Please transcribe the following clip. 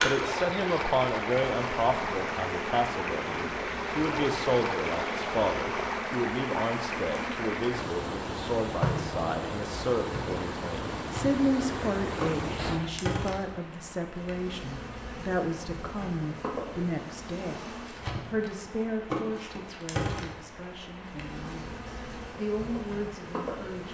But it set him upon a very unprofitable kind of castle building. He would be a soldier, like his father. He would leave Arnstead to the Vizsla with a sword by his side and a stirrup for his hand. Sidney's heart ached when she thought of the separation that was to come the next day. Her despair forced its way to expression in words. The only words of encouragement